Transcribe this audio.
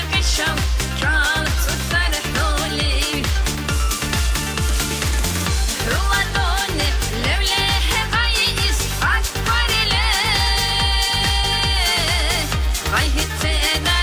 (no speech)